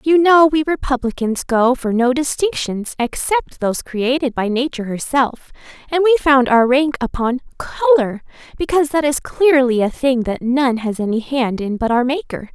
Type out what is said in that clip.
You know we Republicans go for no distinctions except those created by nature herself, and we found our rank upon color, because that is clearly a thing that none has any hand in but our Maker.